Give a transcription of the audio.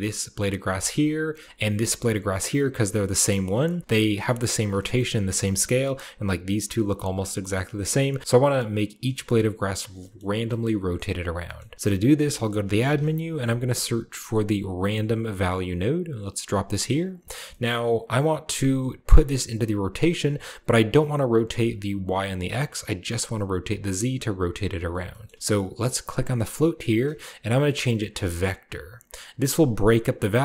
this blade of grass here and this blade of grass here, because they're the same one. They have the same rotation, the same scale, and like these two look almost exactly the same. So I want to make each blade of grass randomly rotated around. So to do this, I'll go to the add menu and I'm going to search for the random value node. Let's drop this here. Now I want to put this into the rotation, but I don't want to rotate the Y and the X. I just want to rotate the Z to rotate it around. So let's click on the float here and I'm going to change it to vector. This will break up the value